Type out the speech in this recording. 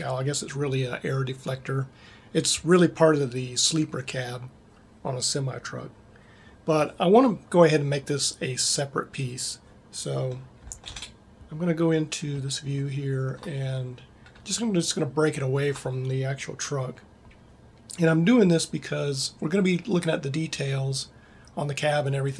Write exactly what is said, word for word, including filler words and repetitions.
I guess it's really an air deflector. It's really part of the sleeper cab on a semi-truck. But I want to go ahead and make this a separate piece. So I'm going to go into this view here and just I'm just going to break it away from the actual truck. And I'm doing this because we're going to be looking at the details on the cab and everything